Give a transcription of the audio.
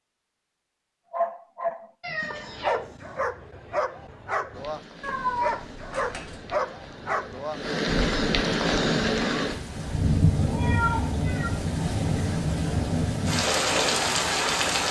(no speech)